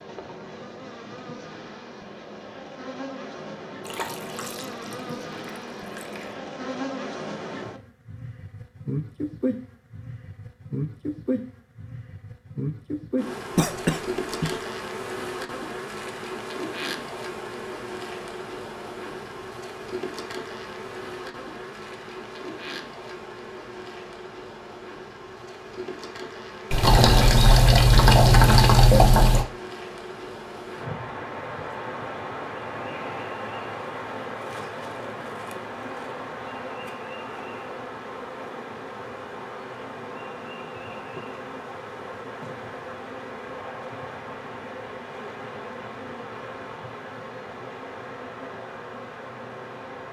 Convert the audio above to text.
(no speech)